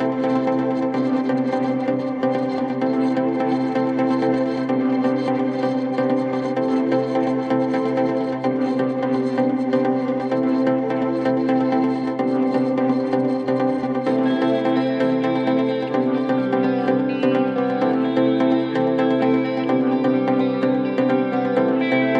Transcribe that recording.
(no speech)